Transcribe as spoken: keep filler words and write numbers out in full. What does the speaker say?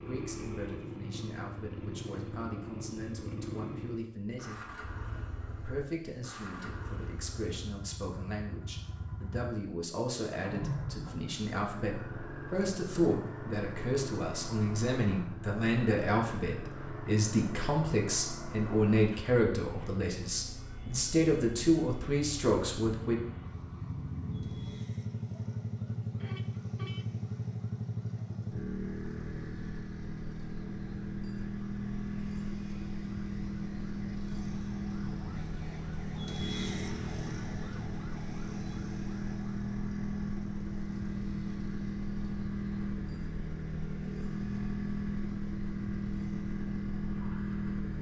Greeks inverted the Phoenician alphabet, which was partly consonantal, into one purely phonetic, perfect instrument for the expression of spoken language. The W was also added to the Phoenician alphabet, first thought that occurs to us on examining the Landa alphabet is the complex and ornate character of the letters, instead of the two or three strokes with which